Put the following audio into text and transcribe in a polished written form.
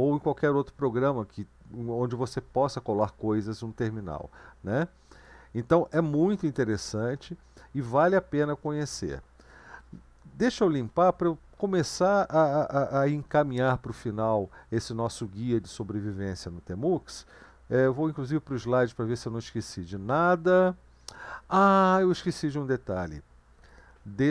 ou em qualquer outro programa onde você possa colar coisas no terminal, né? Então é muito interessante e vale a pena conhecer. Deixa eu limpar para eu começar a encaminhar para o final esse nosso guia de sobrevivência no Tmux. Eu vou inclusive para o slide para ver se eu não esqueci de nada. Eu esqueci de um detalhe.